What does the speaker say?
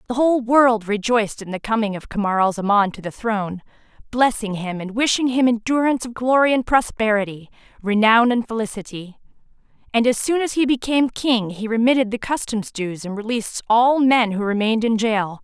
The whole world rejoiced in the coming of Kamar al-Zaman to the throne, blessing him and wishing him endurance of glory and prosperity, renown and felicity. And as soon as he became king, he remitted the customs dues and released all men who remained in jail.